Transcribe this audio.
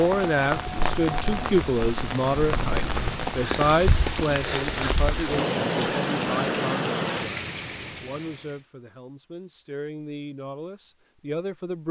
Fore and aft stood 2 cupolas of moderate height, their sides slanting and partly inset with heavy 5-pound. One reserved for the helmsman steering the Nautilus, the other for the